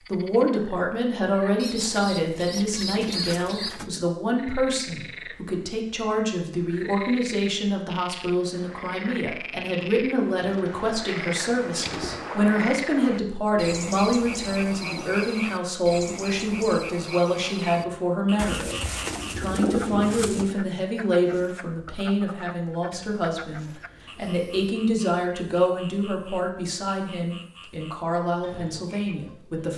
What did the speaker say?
The War Department had already decided that Miss Nightingale was the one person who could take charge of the reorganization of the hospitals in the Crimea, and had written a letter requesting her services. When her husband had departed, Molly returned to the Irving household where she worked as well as she had before her marriage, trying to find relief in the heavy labor from the pain of having lost her husband and the aching desire to go and do her part beside him in Carlisle, Pennsylvania, with the